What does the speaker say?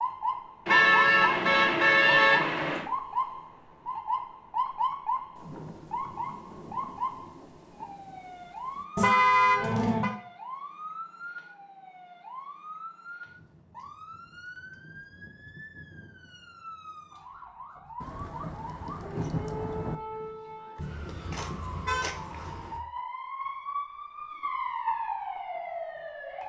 (no speech)